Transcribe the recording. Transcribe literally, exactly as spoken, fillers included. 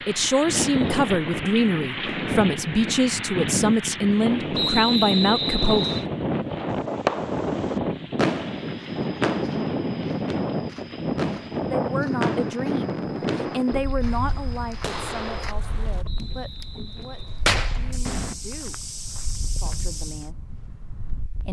Its shores seem covered with greenery, from its beaches to its summits inland, crowned by Mount Kapolei. They were not a dream, and they were not a life that someone else lived. But what do you need to do? Faltered the man.